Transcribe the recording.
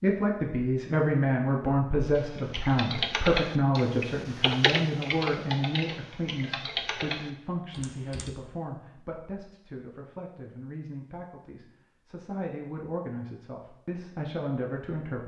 If, like the bees, every man were born possessed of talent, perfect knowledge of certain kind, and in a word, an innate acquaintance with the functions he has to perform, but destitute of reflective and reasoning faculties, society would organize itself. This I shall endeavor to interpret